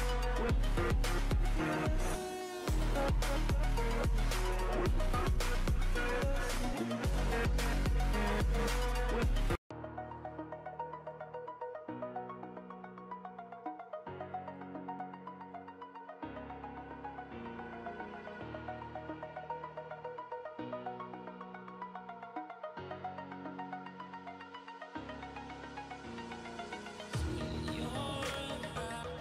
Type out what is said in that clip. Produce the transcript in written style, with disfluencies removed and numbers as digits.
(no speech)